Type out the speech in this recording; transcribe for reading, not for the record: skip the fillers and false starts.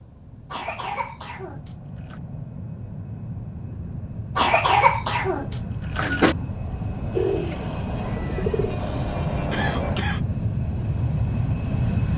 (no speech)